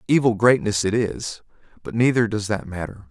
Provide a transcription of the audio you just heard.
Evil greatness it is, but neither does that matter.